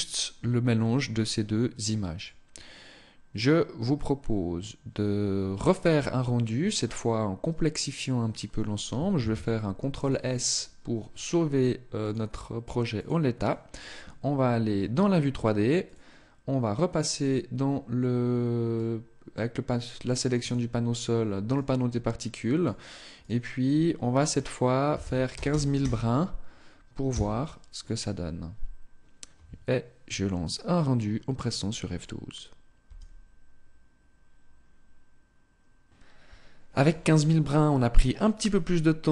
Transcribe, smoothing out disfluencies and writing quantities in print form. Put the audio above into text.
le mélange de ces deux images. Je vous propose de refaire un rendu, cette fois en complexifiant un petit peu l'ensemble. Je vais faire un CTRL S pour sauver notre projet en l'état. On va aller dans la vue 3D, on va repasser dans avec la sélection du panneau sol dans le panneau des particules, et puis on va cette fois faire 15 000 brins pour voir ce que ça donne. Et je lance un rendu en pressant sur F12. Avec 15 000 brins, on a pris un petit peu plus de temps